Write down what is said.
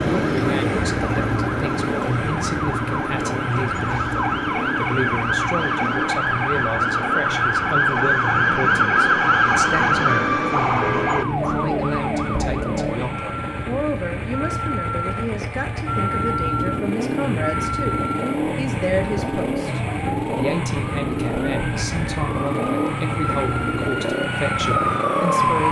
Things with an insignificant atom lives beneath them. The believer in astrology looks up and realises afresh his overwhelming importance and stands now crying aloud to be taken to the opera. Moreover, you must remember that he has got to think of the danger from his comrades too. He's there at his post. The 18th handicap man is sometime or other at every hole in the course to perfection, and